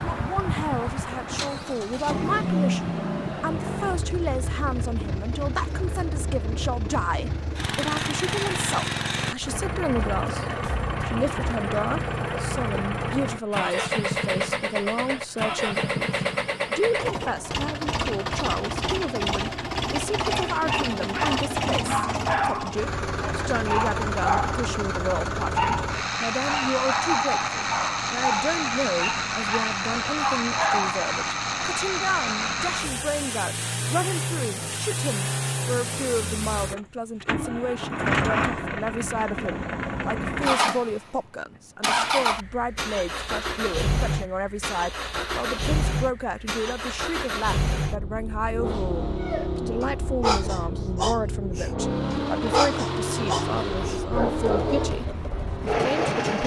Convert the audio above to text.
Not one hair of his head shall fall without my permission, and the first who lays hands on him until that consent is given shall die. If I can shoot him himself, I shall sit her in the grass. She lifted her dark, sullen, beautiful eyes to his face with a long, searching gaze. Do you confess to having called Charles, King of England, the secret of our kingdom and this place? Said the Duke, sternly wrapping down the cushion with a roll of parchment. Madame, you are too grateful. I don't know as we have done anything to deserve it. Cut him down, dash his brains out, run him through, shoot him, were a few of the mild and pleasant insinuations that went off on every side of him, like a fierce volley of popguns, and a score of bright blades flashed blue and fetching on every side, while the prince broke out into a lovely shriek of laughter that rang high over all. The delight fall in his arms and roared from the boat, but before he could proceed, Father was his arm full of pity. The flames which